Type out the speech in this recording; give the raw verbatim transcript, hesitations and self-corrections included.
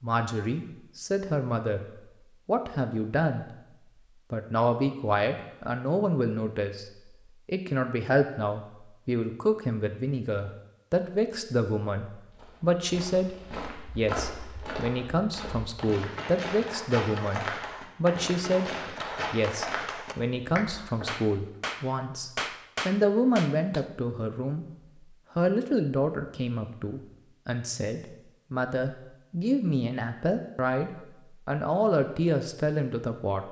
"Marjorie," said her mother, "what have you done? But now be quiet, and no one will notice. It cannot be helped now. We will cook him with vinegar." That vexed the woman, but she said, "Yes, when he comes from school." That vexed the woman, but she said, "Yes, when he comes from school." Once, when the woman went up to her room, her little daughter came up too, and said, "Mother, give me an apple," cried, and all her tears fell into the pot.